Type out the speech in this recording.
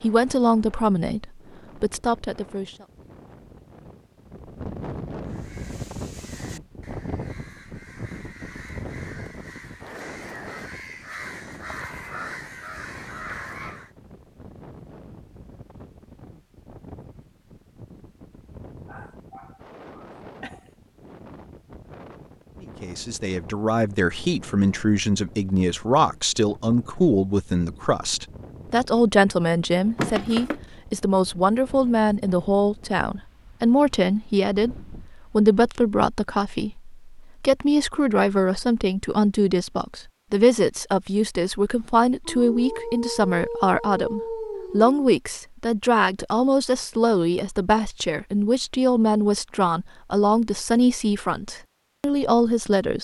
He went along the promenade, but stopped at the first shop. Cases, they have derived their heat from intrusions of igneous rock still uncooled within the crust. That old gentleman, Jim, said he, is the most wonderful man in the whole town. And Morton, he added, when the butler brought the coffee, get me a screwdriver or something to undo this box. The visits of Eustace were confined to a week in the summer or autumn. Long weeks that dragged almost as slowly as the bath chair in which the old man was drawn along the sunny sea front. Nearly all his letters